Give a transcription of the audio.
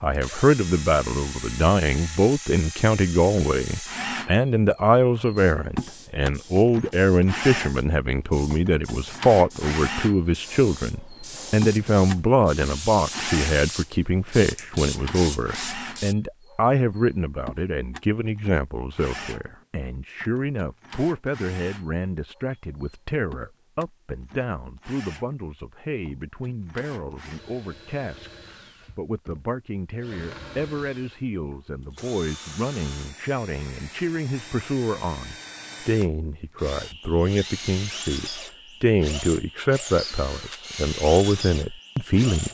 I have heard of the battle over the Dying both in County Galway and in the Isles of Arran, an old Arran fisherman having told me that it was fought over 2 of his children, and that he found blood in a box he had for keeping fish when it was over, and I have written about it and given examples elsewhere. And sure enough, poor Featherhead ran distracted with terror, up and down through the bundles of hay, between barrels and over casks, but with the barking terrier ever at his heels, and the boys running, shouting, and cheering his pursuer on. "Deign," he cried, throwing at the king's feet, "deign to accept that palace, and all within it, feeling